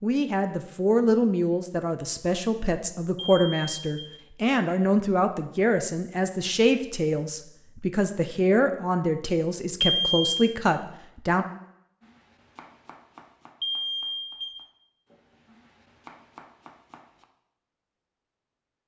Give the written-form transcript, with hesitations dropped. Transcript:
We had the 4 little mules that are the special pets of the quartermaster, and are known throughout the garrison as the Shaved Tails, because the hair on their tails is kept closely cut down.